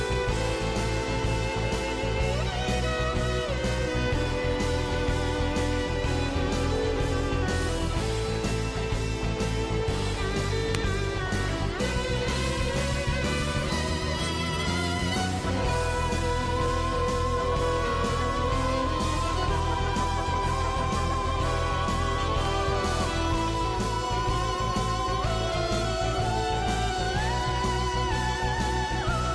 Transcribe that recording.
(no speech)